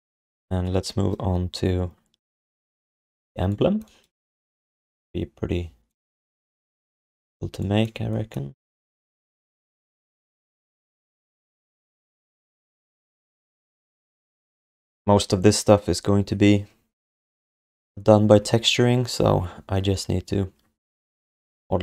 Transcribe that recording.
And let's move on to the emblem. Be pretty cool to make, I reckon. Most of this stuff is going to be done by texturing, so I just need to